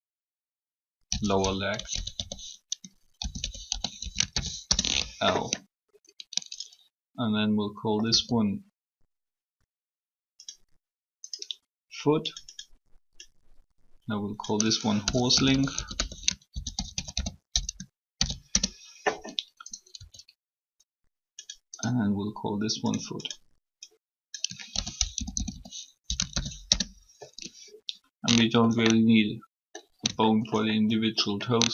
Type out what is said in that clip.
lower leg, L, and then we'll call this one foot. Now we'll call this one horse length, and then we'll call this one foot. And we don't really need a bone for the individual toes.